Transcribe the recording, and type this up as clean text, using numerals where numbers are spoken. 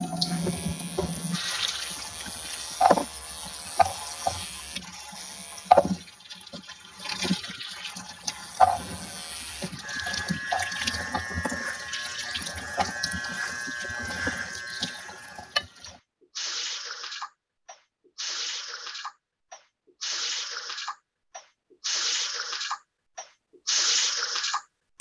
(no speech)